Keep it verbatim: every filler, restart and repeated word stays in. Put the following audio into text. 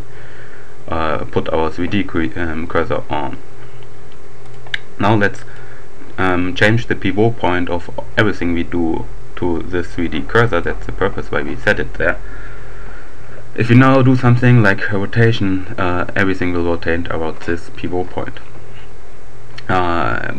uh, put our three D um, cursor on. Now let's um, change the pivot point of everything we do to this three D cursor. That's the purpose why we set it there. If you now do something like rotation, uh, everything will rotate around this pivot point. Uh,